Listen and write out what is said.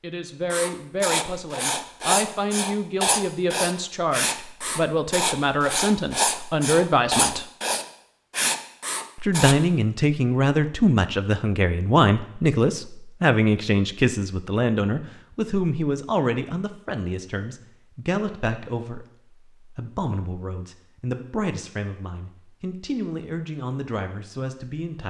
It is very, very puzzling. I find you guilty of the offense charged, but will take the matter of sentence under advisement. After dining and taking rather too much of the Hungarian wine, Nicholas, having exchanged kisses with the landowner, with whom he was already on the friendliest terms, galloped back over abominable roads in the brightest frame of mind, continually urging on the driver so as to be in time